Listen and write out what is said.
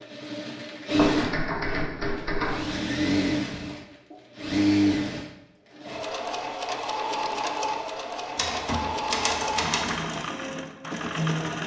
(no speech)